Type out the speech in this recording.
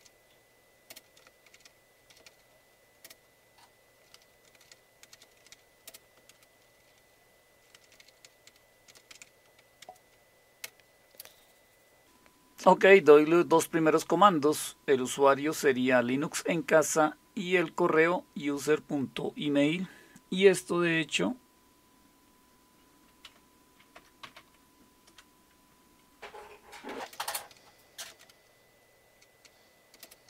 Ok, doy los dos primeros comandos. El usuario sería Linux en casa y el correo user.email. Y esto de hecho